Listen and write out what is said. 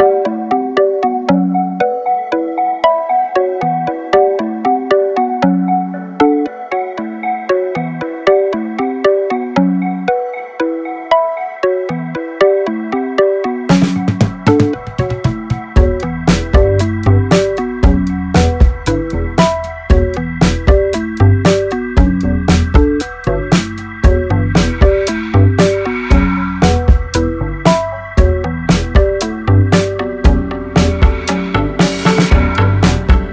(no speech)